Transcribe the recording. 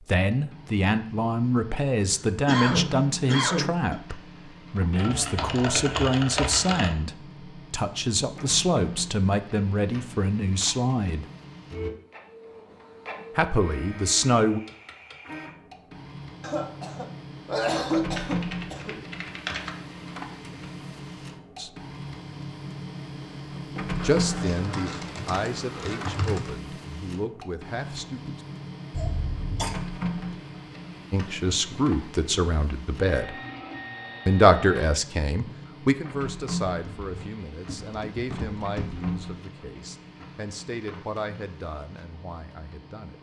Then the antlion repairs the damage done to his trap, removes the coarser grains of sand, touches up the slopes to make them ready for a new slide. Happily, the snow Just then the eyes of H opened. He looked with half-stupid, anxious group that surrounded the bed. When Dr. S came, we conversed aside for a few minutes, and I gave him my views of the case and stated what I had done and why I had done it.